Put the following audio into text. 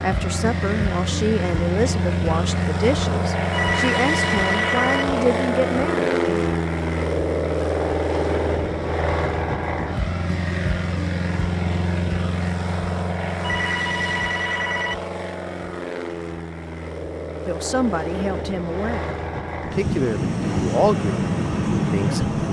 After supper, while she and Elizabeth washed the dishes, she asked him why he didn't get married. Till somebody helped him away. Particularly, you all group thinks